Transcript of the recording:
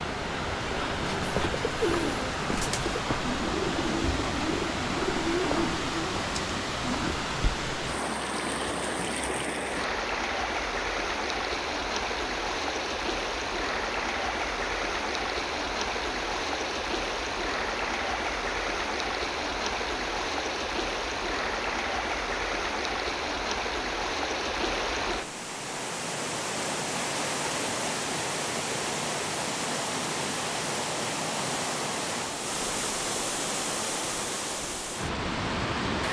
(no speech)